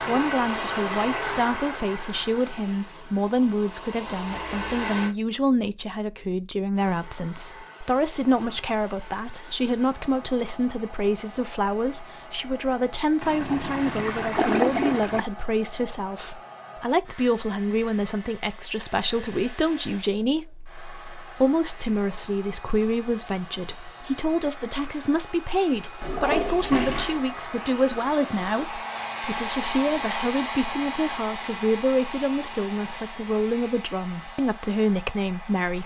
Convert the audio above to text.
One glance at her white, startled face assured him, more than words could have done, that something of an unusual nature had occurred during their absence. Doris did not much care about that. She had not come out to listen to the praises of flowers. She would rather 10,000 times over that her lordly lover had praised herself. I like to be awful hungry when there's something extra special to eat, don't you, Janie? Almost timorously this query was ventured. He told us the taxes must be paid, but I thought another 2 weeks would do as well as now. Little Sophia, the hurried beating of her heart reverberated on the stillness like the rolling of a drum, up to her nickname, Mary.